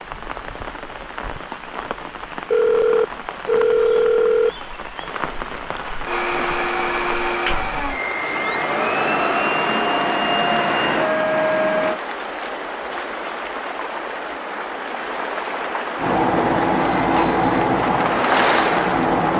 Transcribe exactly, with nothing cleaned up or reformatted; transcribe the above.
(no speech)